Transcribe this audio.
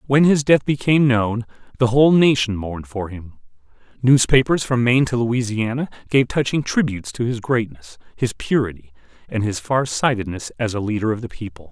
When his death became known, the whole nation mourned for him. Newspapers from Maine to Louisiana gave touching tributes to his greatness, his purity, and his far-sightedness as a leader of the people.